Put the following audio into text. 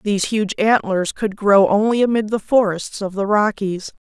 These huge antlers could grow only amid the forests of the Rockies.